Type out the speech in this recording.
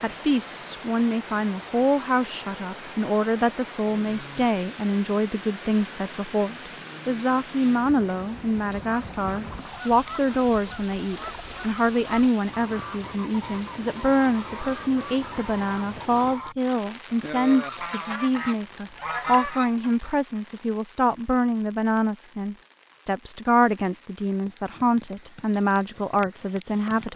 At feasts one may find the whole house shut up, in order that the soul may stay and enjoy the good things set before it. The Zaki Manalo in Madagascar lock their doors when they eat, and hardly anyone ever sees them eating, as it burns the person who ate the banana falls ill and sends to the disease maker, offering him presents if he will stop burning the banana skin. Steps to guard against the demons that haunt it and the magical arts of its inhabitants.